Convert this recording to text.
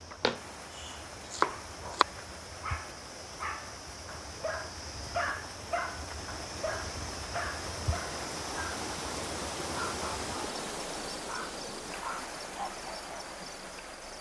(no speech)